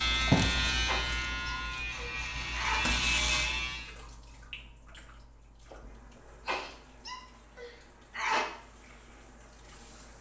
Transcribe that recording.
(no speech)